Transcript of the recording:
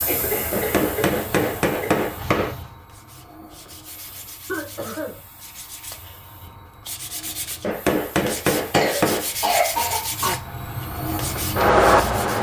(no speech)